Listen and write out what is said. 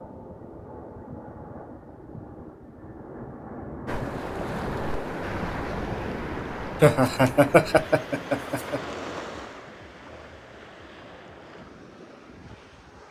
(no speech)